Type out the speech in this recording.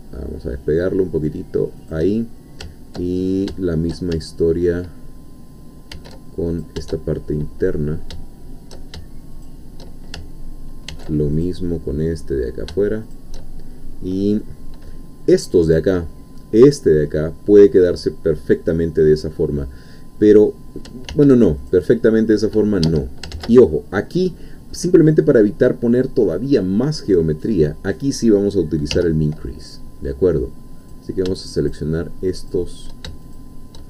Vamos a despegarlo un poquitito ahí. Y la misma historia con esta parte interna. Lo mismo con este de acá afuera. Y estos de acá, este de acá, puede quedarse perfectamente de esa forma. Pero, bueno, no, perfectamente de esa forma no. Y ojo, aquí, simplemente para evitar poner todavía más geometría, aquí sí vamos a utilizar el min crease, ¿de acuerdo? Así que vamos a seleccionar estos